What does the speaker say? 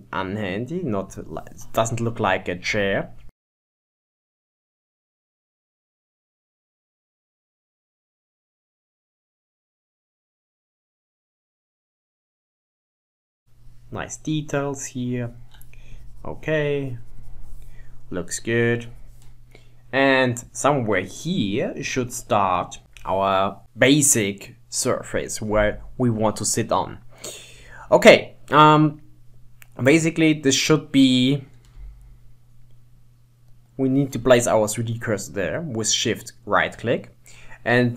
unhandy, doesn't look like a chair. Nice details here. Okay, looks good. And somewhere here should start our basic surface where we want to sit on. Okay, basically this should be, we need to place our 3D cursor there with Shift right click, and